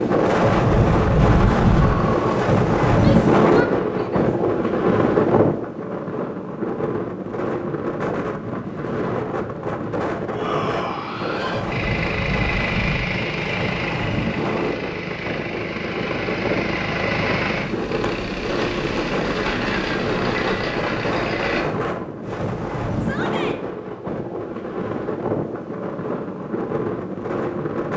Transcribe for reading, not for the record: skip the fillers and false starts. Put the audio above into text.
(no speech)